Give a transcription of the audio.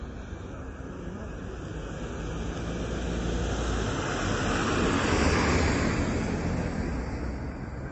(no speech)